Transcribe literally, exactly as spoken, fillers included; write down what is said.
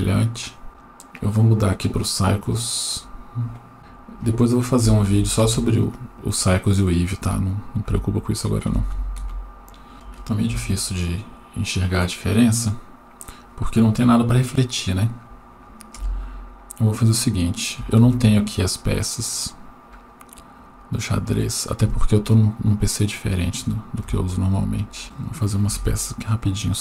brilhante. Eu vou mudar aqui para o Cycles. Depois eu vou fazer um vídeo só sobre o, o Cycles e o Eevee, tá? Não me preocupa com isso agora não. Tá meio difícil de enxergar a diferença, porque não tem nada para refletir, né? Eu vou fazer o seguinte, eu não tenho aqui as peças do xadrez, até porque eu estou num, num P C diferente do, do que eu uso normalmente. Vou fazer umas peças aqui rapidinho.